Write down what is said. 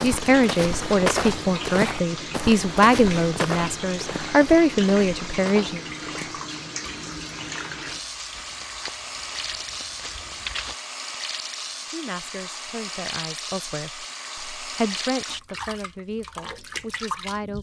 These carriages, or to speak more correctly, these wagon loads of Naskers, are very familiar to Parisians. Two Naskers turned their eyes elsewhere, had drenched the front of the vehicle, which was wide open.